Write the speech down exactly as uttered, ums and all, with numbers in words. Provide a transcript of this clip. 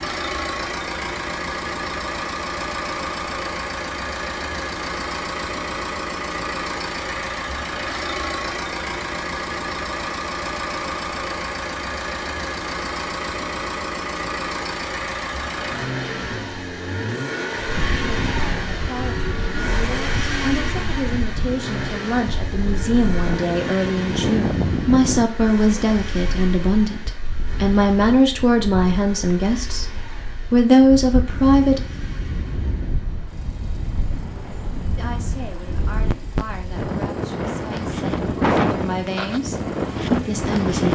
To lunch at the museum one day early in June. My supper was delicate and abundant, and my manners towards my handsome guests were those of a private... I say with an ardent fire that ravished sight set coursing through my veins. This embassy